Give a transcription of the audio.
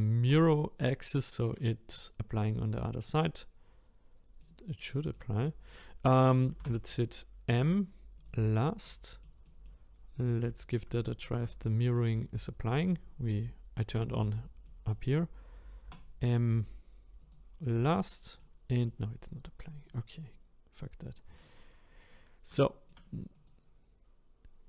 mirror axis, so it's applying on the other side. It should apply. Let's hit M last. Let's give that a try if the mirroring is applying. I turned on up here. M last, and no, it's not applying. Okay, fuck that. So